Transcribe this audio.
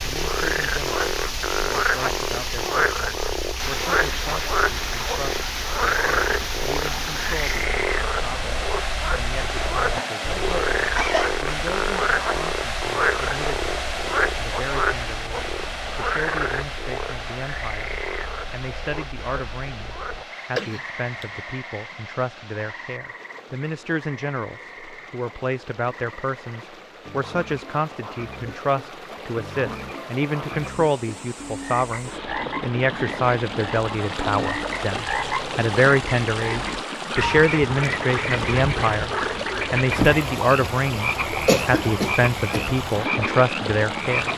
studied the art of reigning at the expense of the people entrusted to their care. The ministers and generals who were placed about their persons were such as Constantine could trust to assist and even to control these youthful sovereigns in the exercise of their delegated power to them at a very tender age to share the administration of the empire, and they studied the art of reigning at the expense of the people entrusted to their care.